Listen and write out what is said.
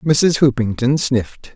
Mrs. Hoopington sniffed.